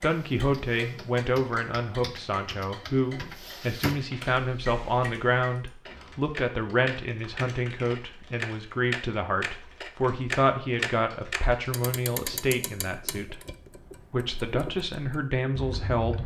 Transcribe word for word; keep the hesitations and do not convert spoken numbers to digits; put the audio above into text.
Don Quixote went over and unhooked Sancho, who, as soon as he found himself on the ground, looked at the rent in his hunting coat and was grieved to the heart, for he thought he had got a patrimonial estate in that suit, which the Duchess and her damsels held